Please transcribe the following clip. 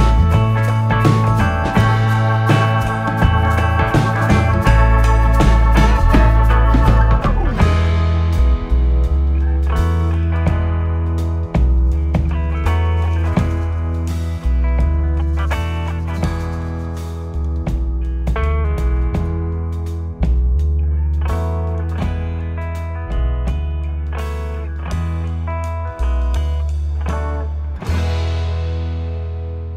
(no speech)